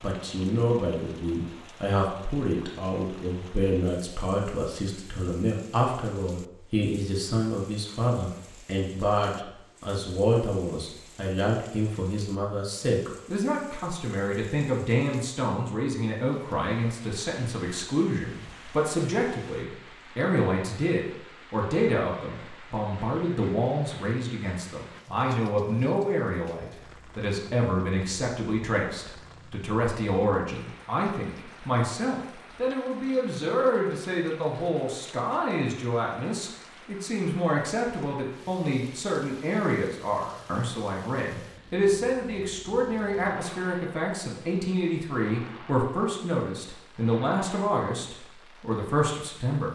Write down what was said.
But you know, by the way, I have pulled it out of Bernard's power to assist Ptolemy. After all, he is the son of his father, and bad as Walter was, I loved him for his mother's sake. It is not customary to think of damned stones raising an outcry against a sentence of exclusion, but subjectively, Aerolites did, or data of them, bombarded the walls raised against them. I know of no Aerolite that has ever been acceptably traced to terrestrial origin. I think, myself, that it would be absurd to say that the whole sky is gelatinous. It seems more acceptable that only certain areas are, so I've read. It is said that the extraordinary atmospheric effects of 1883 were first noticed in the last of August or the 1st of September.